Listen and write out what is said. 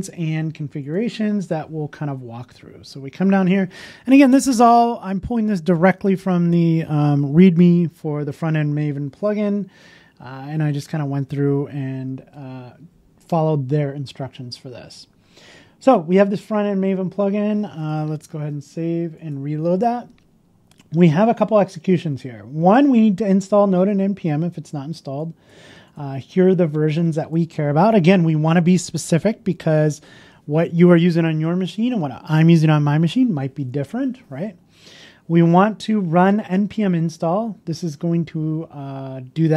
and configurations that we'll kind of walk through. So we come down here, and again, this is all, I'm pulling this directly from the README for the front-end Maven plugin, and I just kind of went through and followed their instructions for this. So we have this front-end Maven plugin. Let's go ahead and save and reload that. We have a couple executions here. One, we need to install Node and NPM if it's not installed. Here are the versions that we care about. Again, we want to be specific because what you are using on your machine and what I'm using on my machine might be different, right? We want to run npm install. This is going to do that.